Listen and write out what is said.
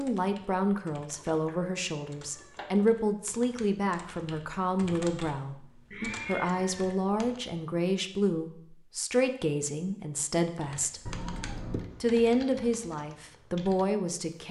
Light brown curls fell over her shoulders and rippled sleekly back from her calm little brow. Her eyes were large and grayish-blue, straight-gazing and steadfast. To the end of his life, the boy was to